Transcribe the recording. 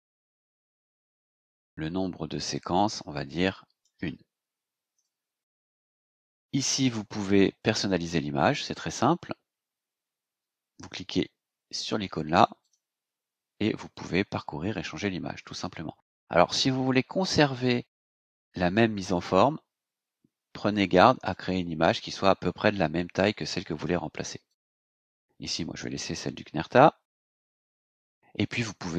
Le nombre de séquences, on va dire 1. Ici, vous pouvez personnaliser l'image, c'est très simple. Vous cliquez sur l'icône là et vous pouvez parcourir et changer l'image, tout simplement. Alors, si vous voulez conserver la même mise en forme, prenez garde à créer une image qui soit à peu près de la même taille que celle que vous voulez remplacer. Ici, moi, je vais laisser celle du CNERTA. Et puis, vous pouvez